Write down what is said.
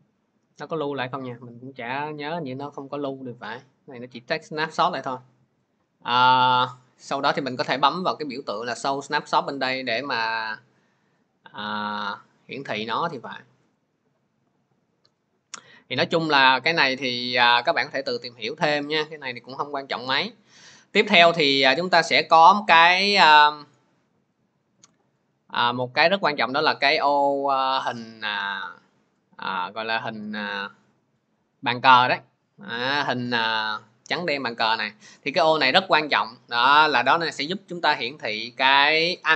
Nó có lưu lại không nha, mình cũng chả nhớ, như nó không có lưu được phải. Này nó chỉ text snapshot lại thôi. Sau đó thì mình có thể bấm vào cái biểu tượng là show snapshot bên đây để mà hiển thị nó thì phải. Thì nói chung là cái này thì các bạn có thể tự tìm hiểu thêm nha, cái này thì cũng không quan trọng mấy. Tiếp theo thì chúng ta sẽ có một cái rất quan trọng, đó là cái ô hình gọi là hình bàn cờ đấy, hình trắng đen bàn cờ này. Thì cái ô này rất quan trọng, đó là nó sẽ giúp chúng ta hiển thị cái